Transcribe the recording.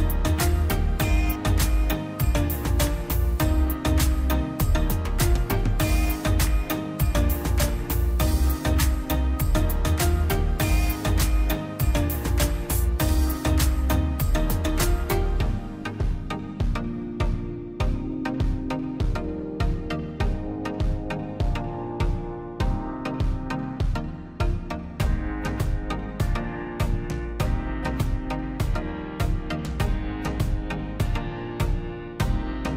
(no speech)